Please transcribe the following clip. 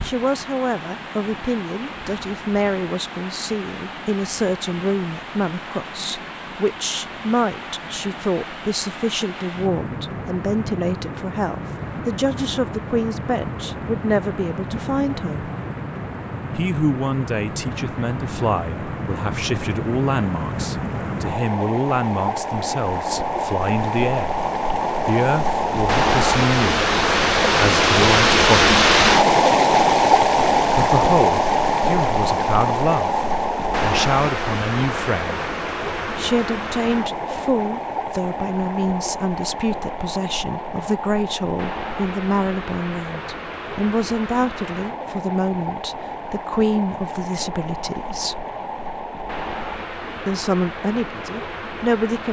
She was, however, of opinion that if Mary was concealed in a certain room at Manor Cross, which might, she thought, be sufficiently warmed and ventilated for health, the judges of the Queen's Bench would never be able to find her. He who one day teacheth men to fly will have shifted all landmarks. To him will all landmarks themselves fly into the air. The earth will hapless no more, as the light followed. But behold, here it was a cloud of love, and showered upon her new friend. She had obtained full, though by no means undisputed, possession of the great hall in the Marylebone Road, and was undoubtedly, for the moment, the Queen of the Disabilities. Can summon anybody? Nobody can